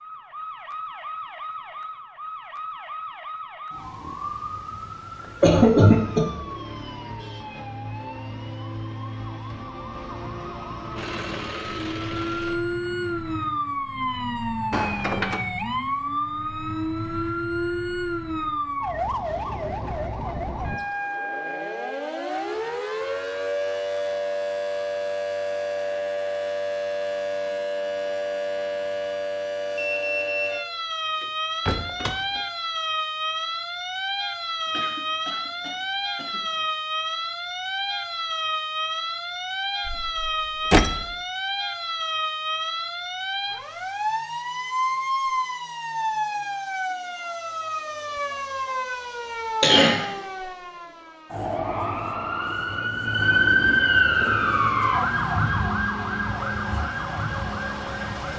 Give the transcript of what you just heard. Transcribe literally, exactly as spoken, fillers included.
(no speech)